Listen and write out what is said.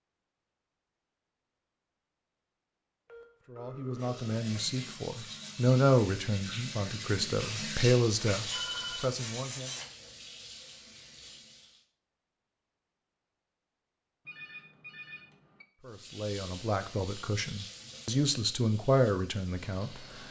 after all, he was not the man you seek for. No, no, returned Monte Cristo, pale as death, pressing one hand. The purse lay on a black velvet cushion. "It is useless to inquire," returned the count.